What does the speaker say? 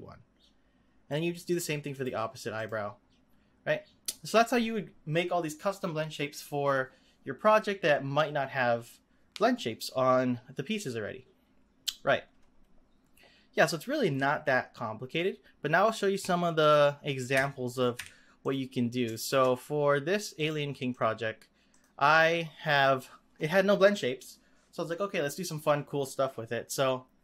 one. And you just do the same thing for the opposite eyebrow, right? So that's how you would make all these custom blend shapes for your project that might not have blend shapes on the pieces already, right? Yeah, so it's really not that complicated, but now I'll show you some of the examples of what you can do. So for this Alien King project, it had no blend shapes. So I was like, okay, let's do some fun, cool stuff with it. So